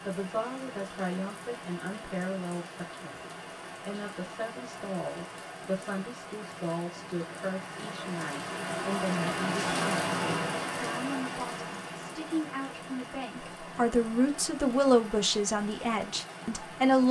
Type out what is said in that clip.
of the ball with a triumphant and unparalleled touchdown, and of the 7 stalls, the Sunday school stalls stood first each night in the night. Sticking out from the bank are the roots of the willow bushes on the edge, and a